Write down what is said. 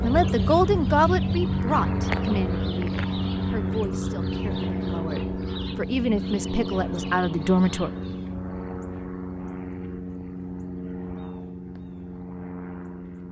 And let the golden goblet be brought, commanded the leader, her voice still carefully lowered, for even if Miss Picolet was out of the dormitory,